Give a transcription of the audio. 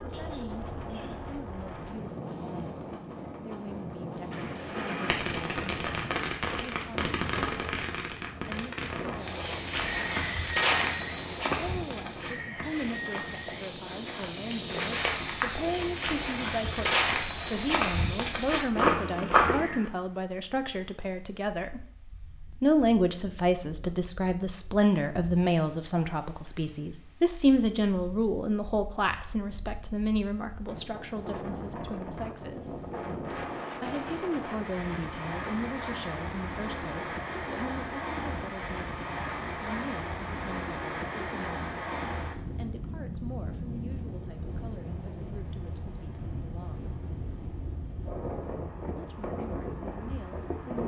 The sun and moon created some of the most beautiful of all animals, their wings being decked with hues of and this particular home in the first exercise for land the pairing is completed by courtship. For these animals, though hermaphrodites are compelled by their structure to pair together. No language suffices to describe the splendor of the males of some tropical species. This seems a general rule in the whole class in respect to the many remarkable structural differences between the sexes. I have given the foregoing details in order to show, in the first place, that when the sexes of butterflies differ, the male, as a common rule, is the more and departs more from the usual type of coloring of the group to which the species belongs. Much more numerous in the males than